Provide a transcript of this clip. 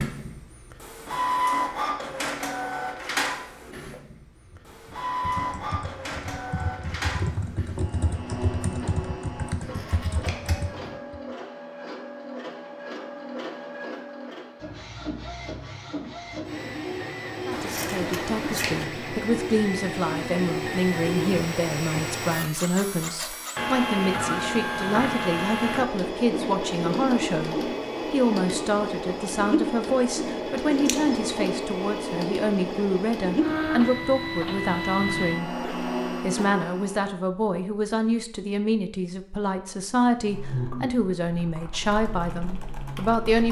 Tapestry, but with gleams of live emerald lingering here and there among its browns and opals. Mike and Mitzi shrieked delightedly like a couple of kids watching a horror show. He almost started at the sound of her voice, but when he turned his face towards her he only grew redder and looked awkward without answering. His manner was that of a boy who was unused to the amenities of polite society and who was only made shy by them. About the only